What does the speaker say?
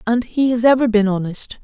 And he has ever been honest.